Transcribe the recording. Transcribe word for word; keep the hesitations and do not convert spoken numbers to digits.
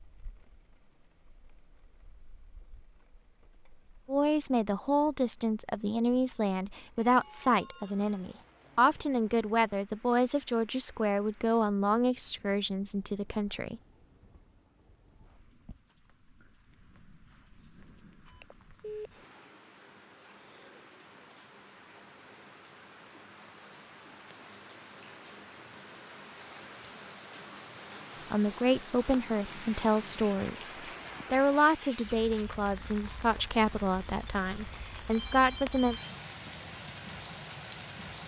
Boys made the whole distance of the enemy's land without sight of an enemy. Often in good weather the boys of George's Square would go on long excursions into the country. On the great open hearth and tell stories. There were lots of debating clubs in the Scotch capital at that time, and Scott was a member.